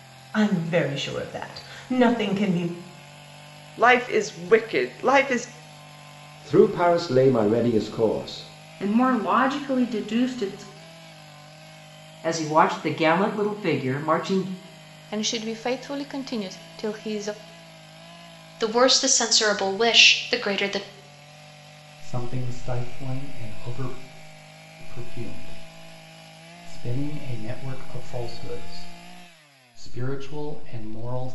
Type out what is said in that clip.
I'm very sure of that. Nothing can be... Life is wicked. Life is... Through Paris lay my readiest course. And more logically deduced its... As he watched the gallant little figure marching... And should be faithfully continued till he is of... The worse the censorable wish, the greater the... Something stifling and over-perfumed. Spinning a network of falsehoods. Spiritual and moral